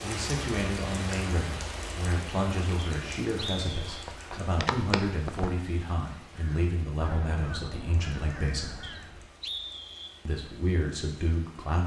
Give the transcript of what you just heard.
It is situated on the main river, where it plunges over a sheer precipice about 240 feet high and leaving the level meadows of the ancient lake basin. This weird, subdued, cloud